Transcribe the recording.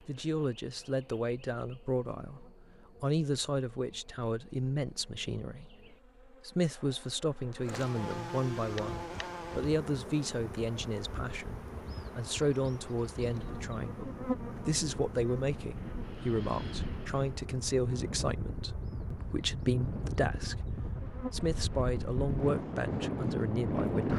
The geologist led the way down a broad aisle, on either side of which towered immense machinery. Smith was for stopping to examine them one by one, but the others vetoed the engineer's passion and strode on towards the end of the triangle. This is what they were making, he remarked, trying to conceal his excitement, which had been the desk. Smith spied a long workbench under a nearby window.